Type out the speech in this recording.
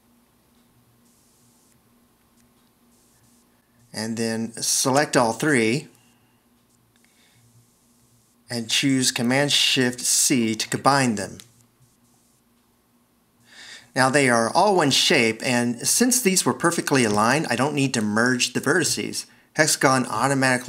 and then select all three and choose Command-Shift-C to combine them. Now they are all one shape, and since these were perfectly aligned, I don't need to merge the vertices. Hexagon automatically